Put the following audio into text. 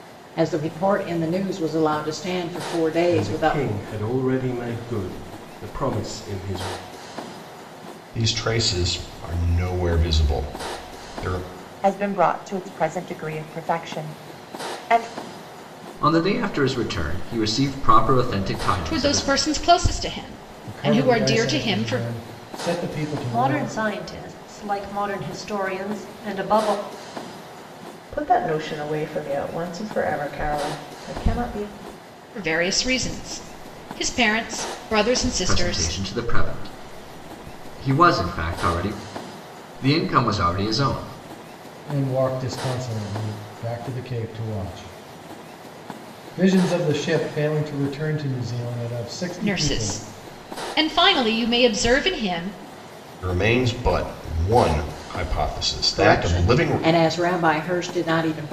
as the report in the news was allowed to stand for 4 days without... The king had already made good the promise in his will. These traces are nowhere visible. Has been brought to its present degree of perfection. And on the day after his return, he received proper authentic titles. Who are those persons closest to him, and who are dear to him for... Set the people to modern scientists, like modern historians, and above all... Put that notion away from you at once and forever, Carolyn. It cannot be. For various reasons. His parents, brothers and sisters... Presentation to the prebend. He was, in fact, already... The income was already his own. And walked disconsolately back to the Cape to watch. Visions of the ship failing to return to New Zealand at up 60 nurses. People. And finally, you may observe in him... There remains but one hypothesis, that of living... And as Rabbi Hirsch did not even